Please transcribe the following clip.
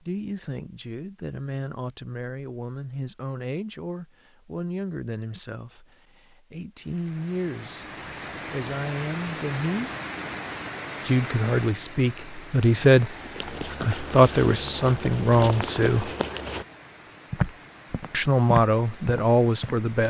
Do you think, Jude, that a man ought to marry a woman his own age, or one younger than himself? 18 years as I am than he? Jude could hardly speak, but he said, "I thought there was something wrong, Sue." National motto that all was for the best.